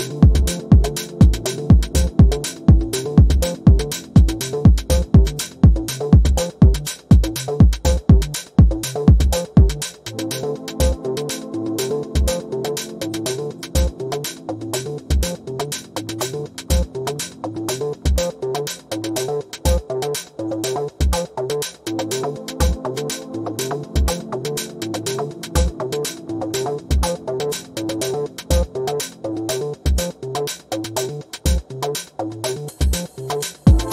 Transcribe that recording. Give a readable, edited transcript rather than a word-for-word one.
(no speech)